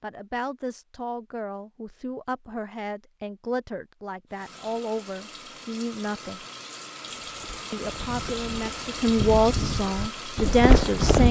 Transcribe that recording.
But about this tall girl who threw up her head and glittered like that all over, he knew nothing. A popular Mexican waltz song, the dancers sang